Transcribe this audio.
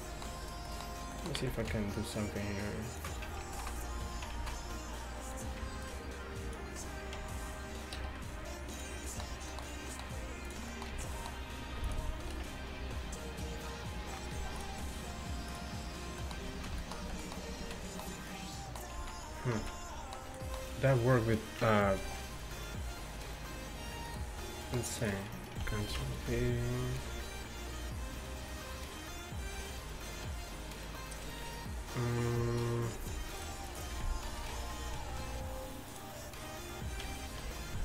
Let's see if I can do something here. That worked with insane. Control.